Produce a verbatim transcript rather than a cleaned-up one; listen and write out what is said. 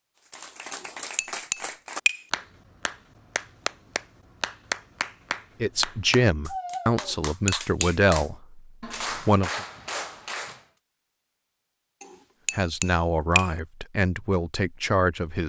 It's Jim, counsel of Mister Waddell. One of them has now arrived, and will take charge of his